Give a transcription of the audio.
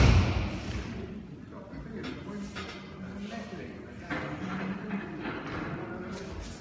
(no speech)